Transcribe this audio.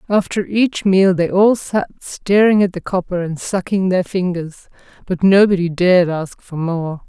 After each meal they all sat staring at the copper and sucking their fingers, but nobody dared ask for more.